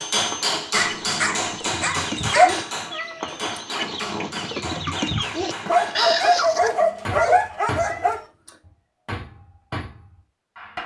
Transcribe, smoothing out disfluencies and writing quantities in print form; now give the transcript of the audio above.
(no speech)